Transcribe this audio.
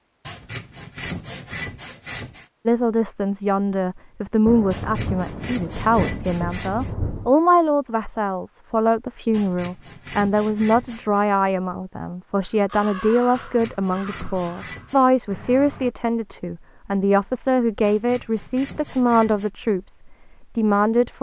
Little distance yonder, if the moon was up, you might see the towers, he announced. All my lord's vassals followed the funeral, and there was not a dry eye among them, for she had done a deal of good among the poor. Advice was seriously attended to, and the officer who gave it received the command of the troops, demanded for